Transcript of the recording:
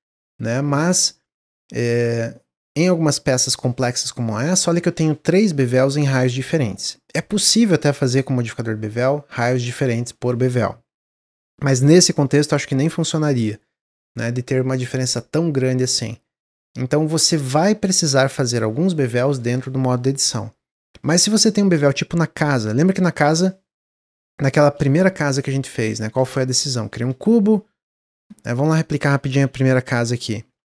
né? Mas em algumas peças complexas como essa, olha que eu tenho 3 bevels em raios diferentes. É possível até fazer com o modificador de bevel raios diferentes por bevel. Mas nesse contexto, acho que nem funcionaria, né, de ter uma diferença tão grande assim. Então você vai precisar fazer alguns bevels dentro do modo de edição. Mas se você tem um bevel tipo na casa, lembra que na casa, naquela primeira casa que a gente fez, né, qual foi a decisão? Criei um cubo, vamos lá replicar rapidinho a primeira casa aqui.